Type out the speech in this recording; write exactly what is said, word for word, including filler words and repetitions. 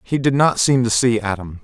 He did not seem to see Adam.